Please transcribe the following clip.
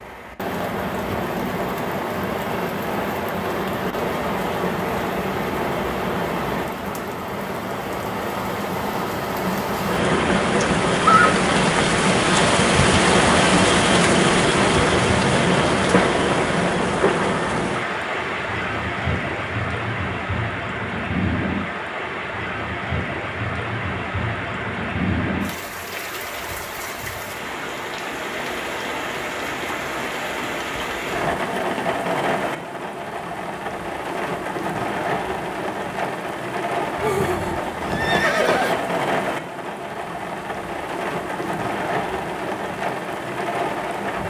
(no speech)